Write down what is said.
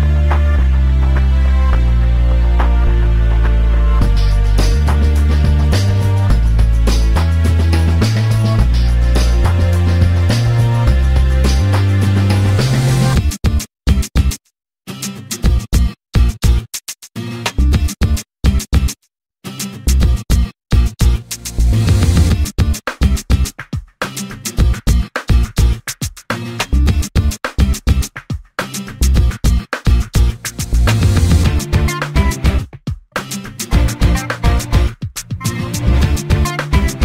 (no speech)